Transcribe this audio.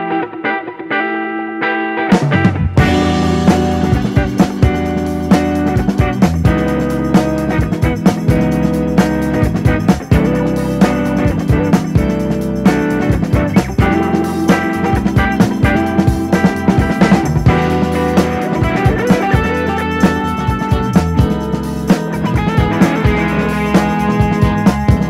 (no speech)